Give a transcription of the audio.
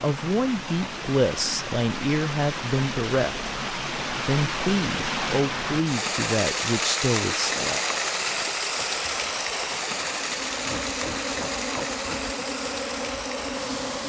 Of one deep bliss thine ear hath been bereft, then cleave, O cleave to that which still is left.